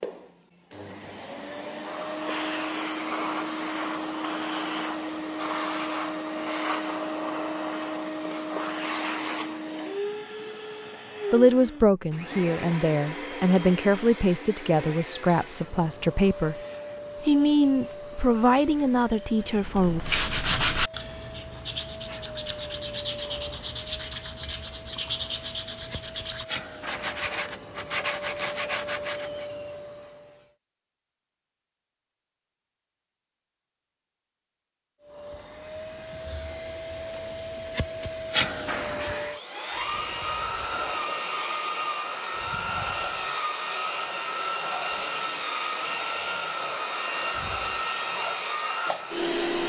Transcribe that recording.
The lid was broken here and there, and had been carefully pasted together with scraps of plaster paper. He means providing another teacher for...